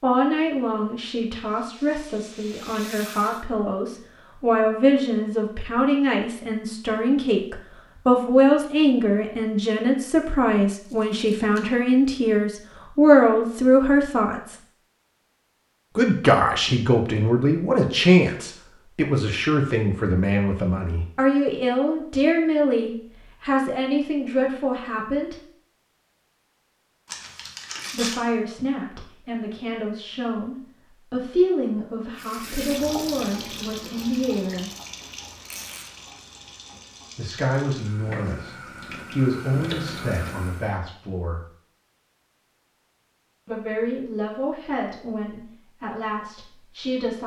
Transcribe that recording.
All night long she tossed restlessly on her hot pillows, while visions of pounding ice and stirring cake, of Will's anger and Janet's surprise when she found her in tears, whirled through her thoughts. Good gosh, he gulped inwardly. What a chance! It was a sure thing for the man with the money. Are you ill, dear Millie? Has anything dreadful happened? The fire snapped, and the candles shone. A feeling of hospitable warmth was in the air. The sky was enormous. He was only a speck on the vast floor. A very level head when, at last, she decided